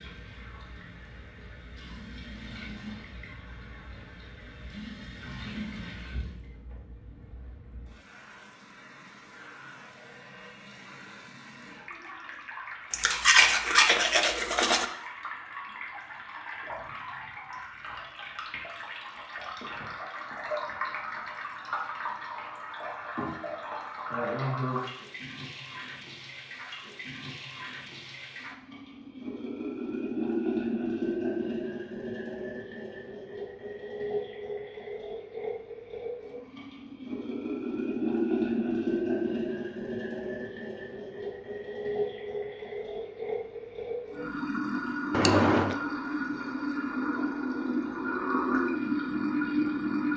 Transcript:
(no speech)